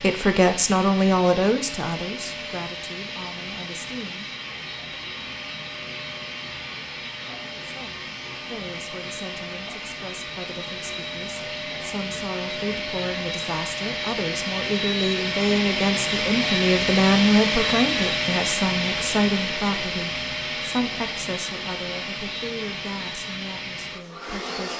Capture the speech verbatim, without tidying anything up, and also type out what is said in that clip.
It forgets not only all it owes to others, gratitude, honor, and esteem. So, various were the sentiments expressed by the different speakers, some sorrowfully deploring the disaster, others more eagerly inveighing against the infamy of the man who had proclaimed it. They had some exciting property, some excess or other of a peculiar gas in the atmosphere, prejudicial